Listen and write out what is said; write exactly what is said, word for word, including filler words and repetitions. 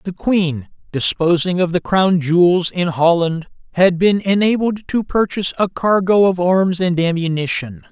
The Queen, disposing of the crown jewels in Holland, had been enabled to purchase a cargo of arms and ammunition.